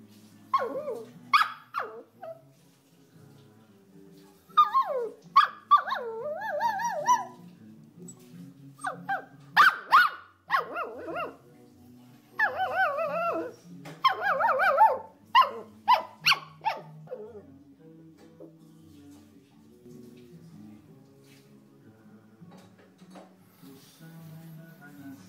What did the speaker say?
(no speech)